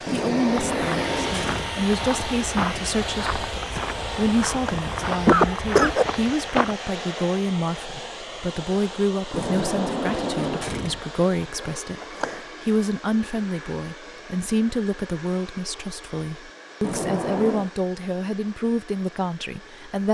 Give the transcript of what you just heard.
He only missed them the next day, and was just hastening to search his pockets when he saw the notes lying on the table. He was brought up by Grigori and Marfa, but the boy grew up with no sense of gratitude, as Grigori expressed it. He was an unfriendly boy, and seemed to look at the world mistrustfully. As everyone told her, had improved in the country, and that